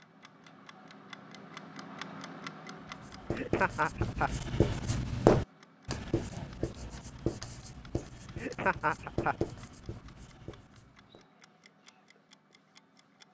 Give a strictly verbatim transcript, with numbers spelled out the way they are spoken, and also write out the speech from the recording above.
(no speech)